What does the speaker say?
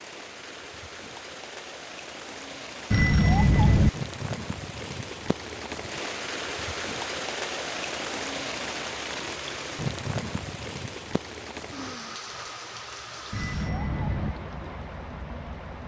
(no speech)